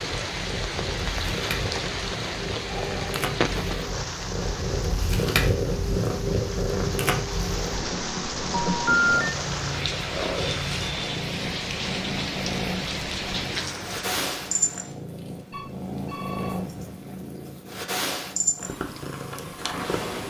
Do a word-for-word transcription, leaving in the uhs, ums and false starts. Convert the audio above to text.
(no speech)